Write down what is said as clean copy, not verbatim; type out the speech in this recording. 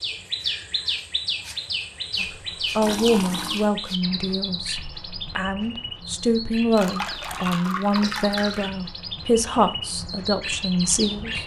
Our woman welcome deals, and, stooping low on one fair brow, his heart's adoption seals.